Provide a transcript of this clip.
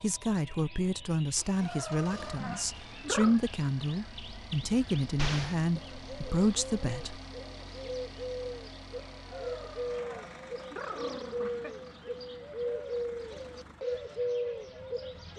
His guide, who appeared to understand his reluctance, trimmed the candle and, taking it in her hand, approached the bed.